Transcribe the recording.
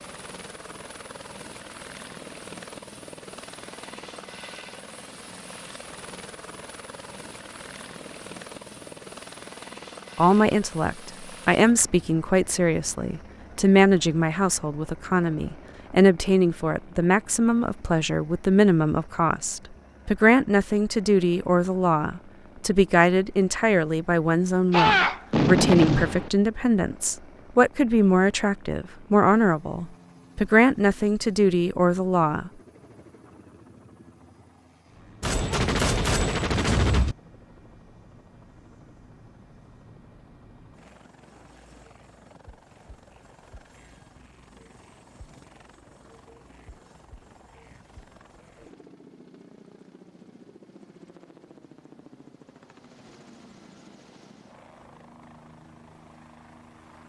All my intellect, I am speaking quite seriously, to managing my household with economy, and obtaining for it the maximum of pleasure with the minimum of cost. To grant nothing to duty or the law, to be guided entirely by one's own will, retaining perfect independence. What could be more attractive, more honorable? To grant nothing to duty or the law.